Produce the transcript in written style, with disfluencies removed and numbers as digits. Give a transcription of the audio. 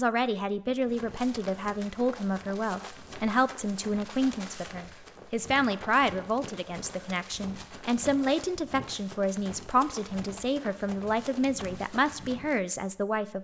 Already had he bitterly repented of having told him of her wealth, and helped him to an acquaintance with her. His family pride revolted against the connection, and some latent affection for his niece prompted him to save her from the life of misery that must be hers as the wife of